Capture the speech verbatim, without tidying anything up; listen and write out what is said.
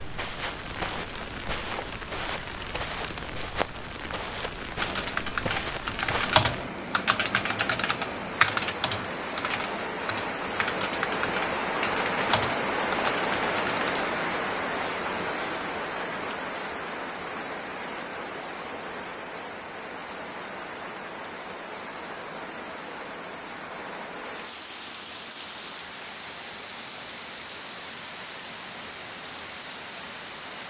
(no speech)